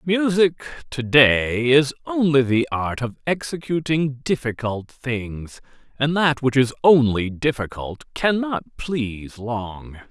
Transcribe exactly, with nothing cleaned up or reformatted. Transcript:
Music today is only the art of executing difficult things, and that which is only difficult cannot please long.